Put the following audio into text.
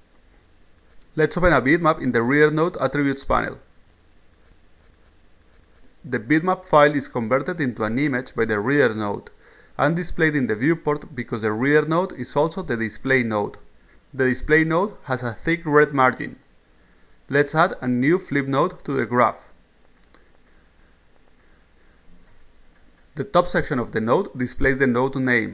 Let's open a bitmap in the Reader Node Attributes panel. The bitmap file is converted into an image by the Reader Node and displayed in the viewport because the Reader Node is also the Display Node. The Display Node has a thick red margin. Let's add a new flip node to the graph. The top section of the node displays the node name.